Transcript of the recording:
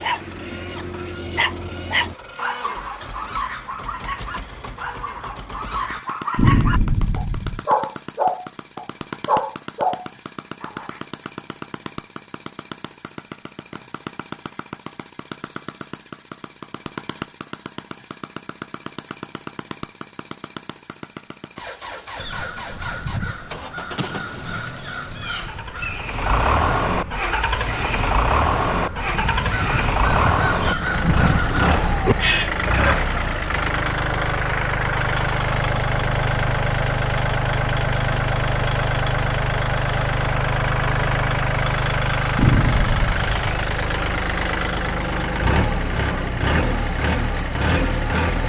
(no speech)